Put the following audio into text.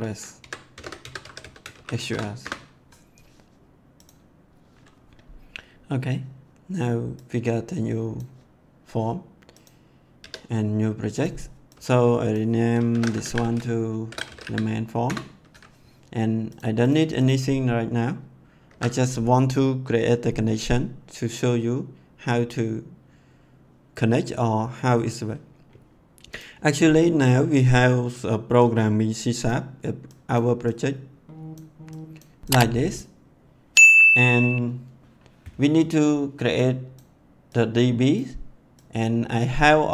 press extras. Okay, now we got a new form and new projects. So I rename this one to the main form, and I don't need anything right now. I just want to create a connection to show you how to connect or how it's work. Actually, now we have a program in C#, our project like this, and we need to create the DB, and I have